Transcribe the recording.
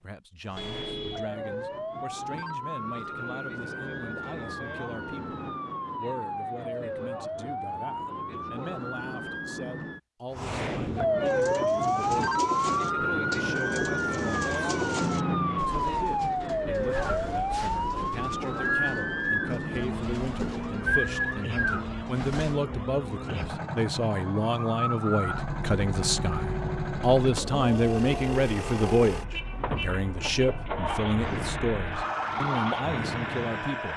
Perhaps giants, or dragons, or strange men might come out of this inland ice and kill our people. Word of what Eric meant to do got out, and men laughed and said, all this time they were going to show them what they were. So they did. They lived there that summer, pastured their cattle, and cut hay for the winter, and fished and hunted. When the men looked above the cliffs, they saw a long line of white cutting the sky. All this time they were making ready for the voyage, preparing the ship and filling it with stores. Inland ice and kill our people.